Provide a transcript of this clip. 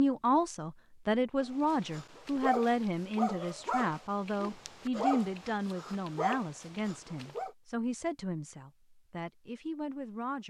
knew also that it was Roger who had led him into this trap, although he deemed it done with no malice against him. So he said to himself that if he went with Roger,